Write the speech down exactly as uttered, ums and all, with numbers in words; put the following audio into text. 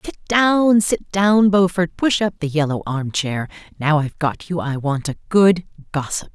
Sit down, sit down, Beaufort. Push up the yellow armchair. Now I've got you, I want a good gossip.